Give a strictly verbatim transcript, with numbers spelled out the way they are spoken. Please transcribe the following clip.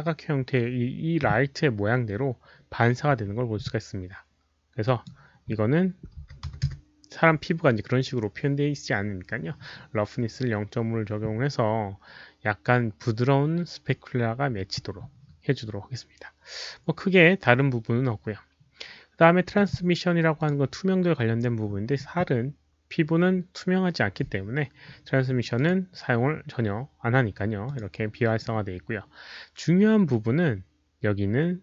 사각형 형태의 이, 이 라이트의 모양대로 반사가 되는 걸 볼 수가 있습니다. 그래서 이거는 사람 피부가 이제 그런 식으로 표현되어 있지 않으니까요. 러프니스를 영 점 오를 적용해서 약간 부드러운 스페큘라가 맺히도록 해주도록 하겠습니다. 뭐 크게 다른 부분은 없고요. 그 다음에 트랜스미션이라고 하는 건 투명도에 관련된 부분인데 살은 피부는 투명하지 않기 때문에 트랜스미션은 사용을 전혀 안 하니까요. 이렇게 비활성화되어 있고요. 중요한 부분은 여기는